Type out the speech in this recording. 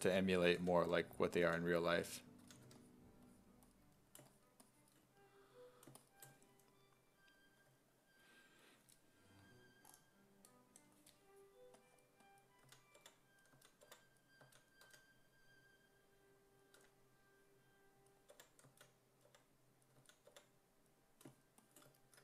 to emulate more like what they are in real life.